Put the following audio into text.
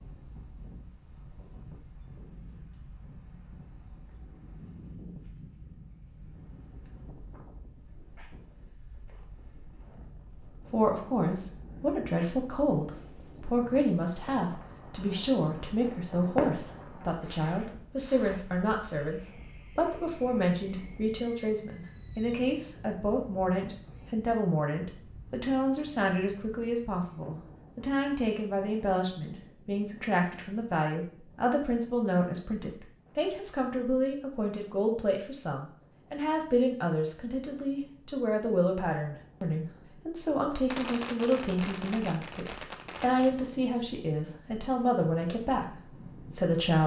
For, of course, what a dreadful cold poor Granny must have, to be sure, to make her so hoarse, thought the child. The servants are not servants, but the before mentioned retail tradesmen. In the case of both Mordaunt and Devil Mordaunt, the tones are sounded as quickly as possible, the time taken by the embellishment being subtracted from the value of the principal note as printed. Fate has comfortably appointed gold plate for some, and has bidden others contentedly to wear the willow pattern. And so I'm taking her some little dainties in my basket, and I am to see how she is, and tell mother when I get back," said the child.